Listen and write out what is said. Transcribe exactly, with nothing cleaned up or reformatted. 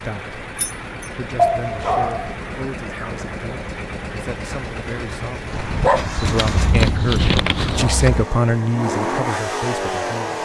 That who just then the sheriff closed his house at night and said something very soft. His rock Aunt Kirsch. She sank upon her knees and covered her face with her hands.